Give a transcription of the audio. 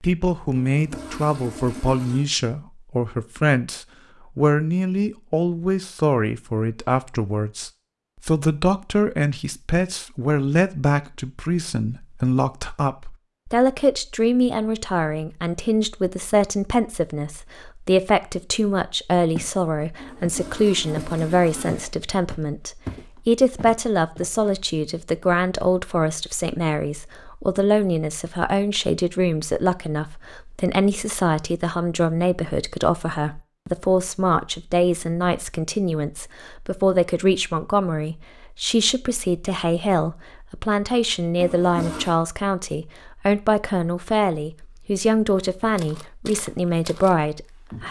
People who made travel for Polynesia or her friends were nearly always sorry for it afterwards. So the doctor and his pets were led back to prison and locked up. Delicate, dreamy and retiring, and tinged with a certain pensiveness, the effect of too much early sorrow and seclusion upon a very sensitive temperament, Edith better loved the solitude of the grand old forest of St. Mary's, or the loneliness of her own shaded rooms at Luckenough, than any society the humdrum neighbourhood could offer her. The forced march of days and nights' continuance before they could reach Montgomery, she should proceed to Hay Hill, a plantation near the line of Charles County, owned by Colonel Fairlie, whose young daughter Fanny, recently made a bride,